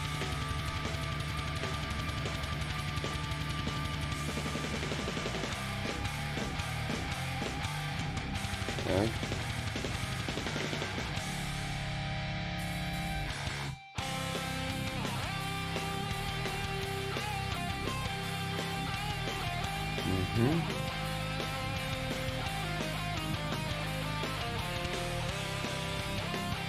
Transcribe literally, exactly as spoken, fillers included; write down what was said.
Đấy. Uh-huh.